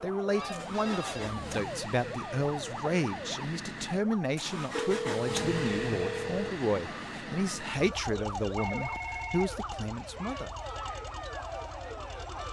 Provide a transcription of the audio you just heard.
They related wonderful anecdotes about the Earl's rage and his determination not to acknowledge the new Lord Fauntleroy, and his hatred of the woman who was the claimant's mother.